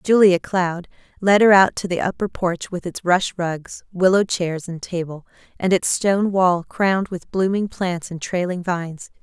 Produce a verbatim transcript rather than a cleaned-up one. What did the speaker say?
Julia Cloud led her out to the upper porch with its rush rugs, willow chairs and table, and its stone wall crowned with blooming plants and trailing vines.